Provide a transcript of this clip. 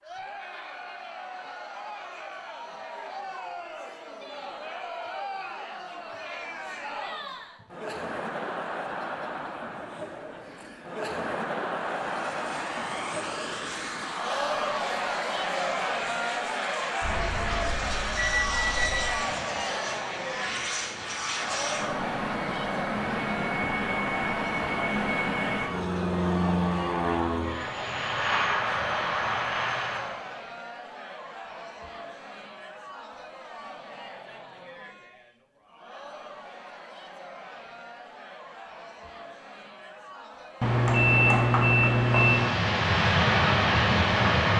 (no speech)